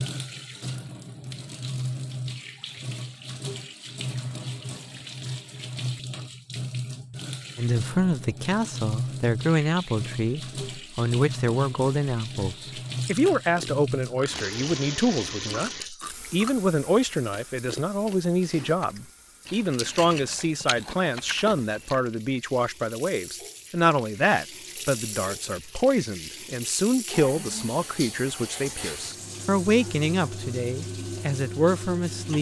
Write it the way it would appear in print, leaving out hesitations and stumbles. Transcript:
And in front of the castle, there grew an apple tree, on which there were golden apples. If you were asked to open an oyster, you would need tools, would you not? Even with an oyster knife, it is not always an easy job. Even the strongest seaside plants shun that part of the beach washed by the waves. And not only that, but the darts are poisoned and soon kill the small creatures which they pierce. For wakening up today, as it were from a sleep,